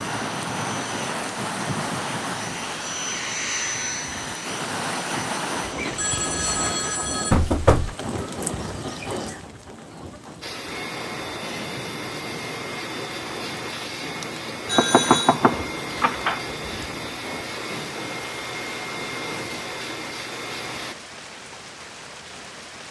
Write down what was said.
(no speech)